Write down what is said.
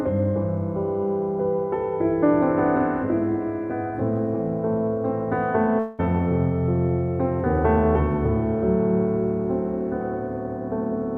(no speech)